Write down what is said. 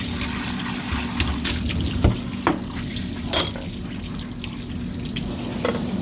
(no speech)